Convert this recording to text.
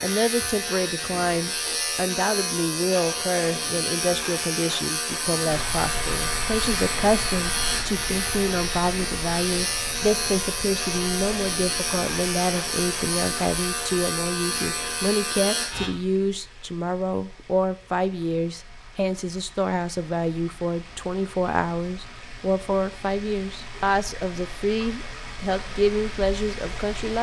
Another temporary decline undoubtedly will occur when industrial conditions become less prosperous. Patients accustomed to thinking on cognitive value, this case appears to be no more difficult than that of anything else having 2 or more uses. Money kept to be used tomorrow or 5 years, hence is a storehouse of value for 24 hours or for 5 years. Loss of the free, health-giving pleasures of country life.